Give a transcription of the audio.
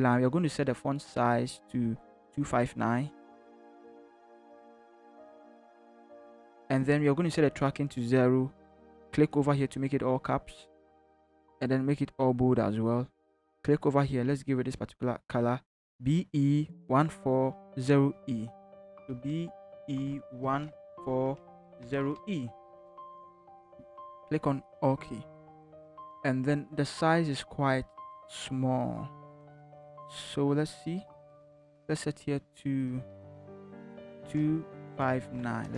You're going to set the font size to 259, and then we're going to set the tracking to 0. Click over here to make it all caps, and then make it all bold as well. Click over here, let's give it this particular color, BE140E. So BE140E. Click on OK, and then the size is quite small, so let's see, let's set here to 259.